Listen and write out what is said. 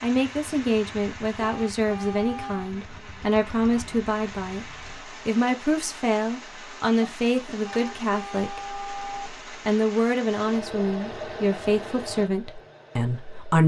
I make this engagement without reserves of any kind, and I promise to abide by it. If my proofs fail, on the faith of a good Catholic and the word of an honest woman, your faithful servant, Anne.